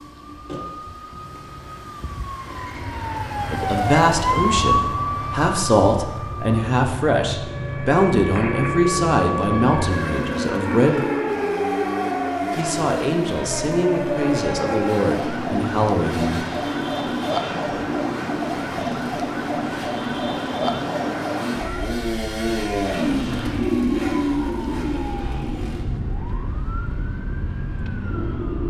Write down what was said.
A vast ocean, half salt and half fresh, bounded on every side by mountain ranges of red. He saw angels singing the praises of the Lord and hallowing him.